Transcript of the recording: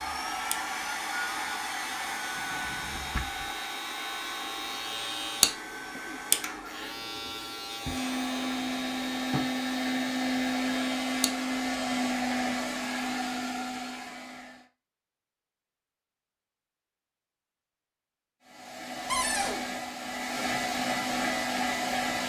(no speech)